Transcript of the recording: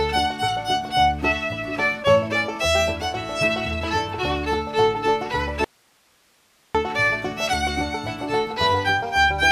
(no speech)